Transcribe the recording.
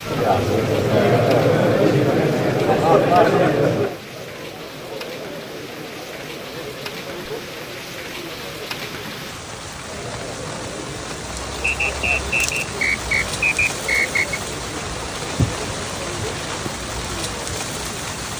(no speech)